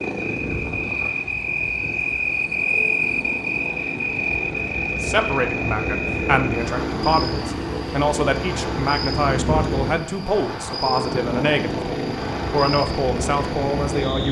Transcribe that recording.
Separating the magnet and the attractive particles, and also that each magnetized particle had two poles, a positive and a negative, or a north pole and south pole as they are